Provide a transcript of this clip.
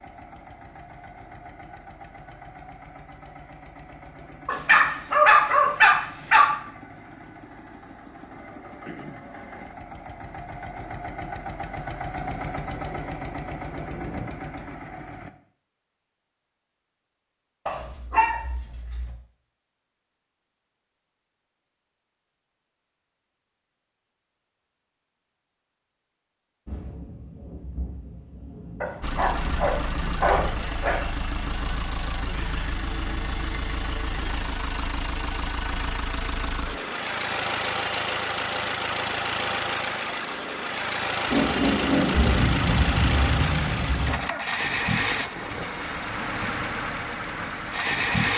(no speech)